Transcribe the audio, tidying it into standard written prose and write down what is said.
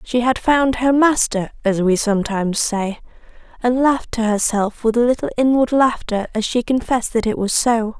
She had found her master, as we sometimes say, and laughed to herself with a little inward laughter as she confessed that it was so.